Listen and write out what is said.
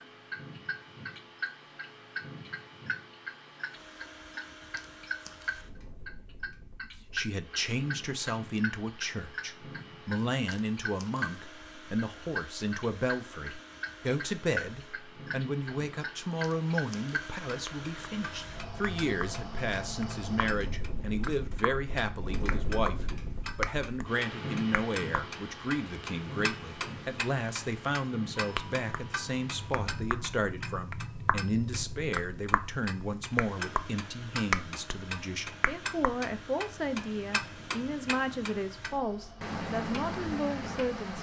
She had changed herself into a church, Milan into a monk, and the horse into a belfry. Go to bed, and when you wake up tomorrow morning, the palace will be finished. 3 years had passed since his marriage, and he lived very happily with his wife. But heaven granted him no heir, which grieved the king greatly. At last they found themselves back at the same spot they had started from, and in despair they returned once more with empty hands to the magician. Therefore, a false idea, inasmuch as it is false, does not involve certainty.